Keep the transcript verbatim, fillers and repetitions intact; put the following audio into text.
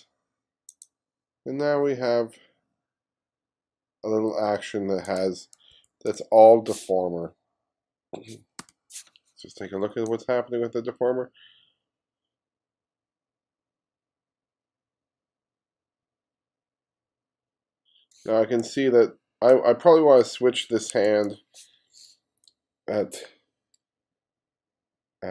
And now we have a little action that has, that's all deformer. Just take a look at what's happening with the deformer. Now I can see that I, I probably want to switch this hand at